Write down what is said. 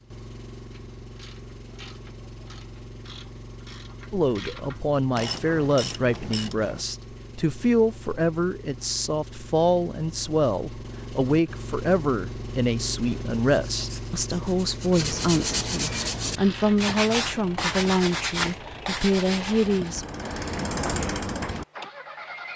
Followed upon my fair love's ripening breast, to feel forever its soft fall and swell, awake forever in a sweet unrest. A hoarse voice answered him, and from the hollow trunk of a lime tree appeared a hideous